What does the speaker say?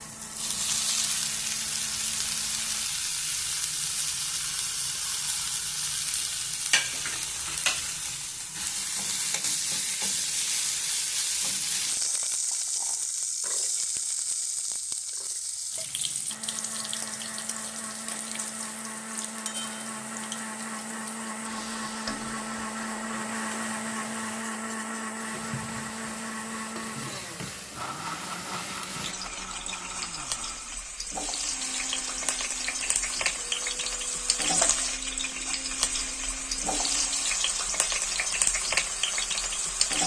(no speech)